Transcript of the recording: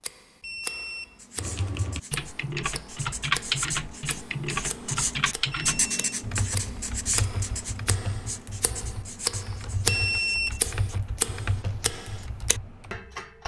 (no speech)